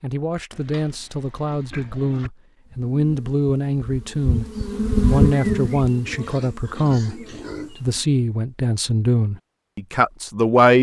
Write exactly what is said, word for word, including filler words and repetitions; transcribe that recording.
And he watched the dance till the clouds did gloom, and the wind blew an angry tune. One after one she caught up her comb, to the sea went dancing doon. He cuts the way